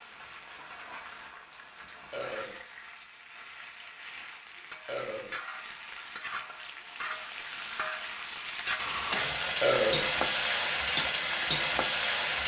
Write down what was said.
(no speech)